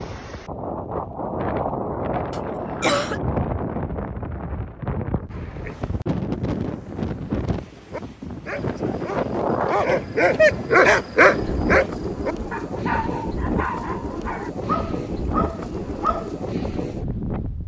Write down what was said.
(no speech)